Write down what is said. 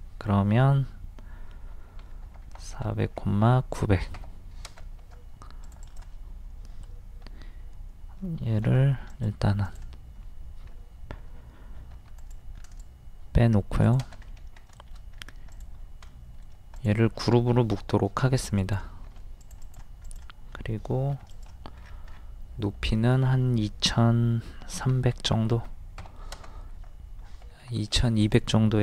그러면 400, 900 얘를 일단은 빼놓고요. 얘를 그룹으로 묶도록 하겠습니다. 그리고 높이는 한 2300 정도, 2200 정도의